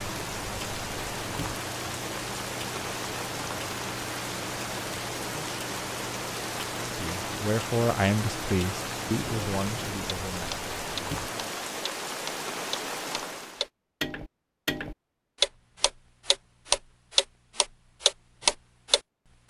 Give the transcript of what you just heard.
Wherefore I am displeased. He is one to be overmatched.